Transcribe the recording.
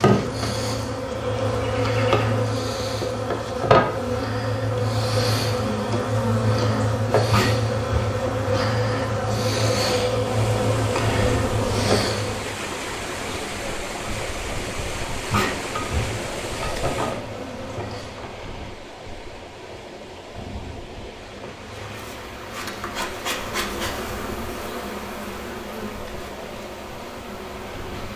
(no speech)